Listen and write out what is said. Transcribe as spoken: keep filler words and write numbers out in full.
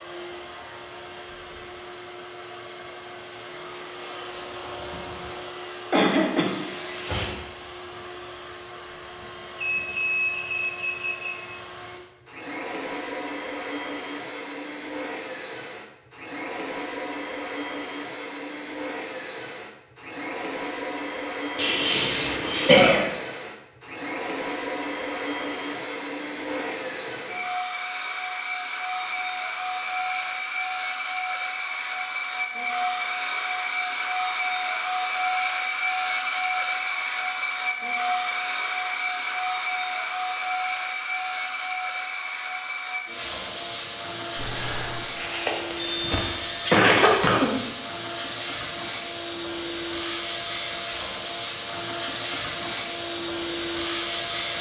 (no speech)